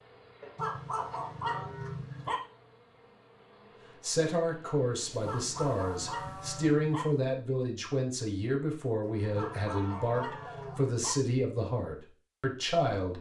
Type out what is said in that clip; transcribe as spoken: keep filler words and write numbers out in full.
Set our course by the stars, steering for that village whence a year before we had, had embarked for the city of the heart. Her child